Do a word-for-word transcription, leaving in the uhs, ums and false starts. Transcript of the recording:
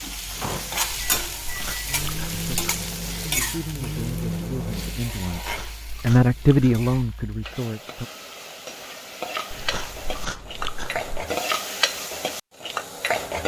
Receiving the dangerous movements of intellect, and that activity alone could restore its...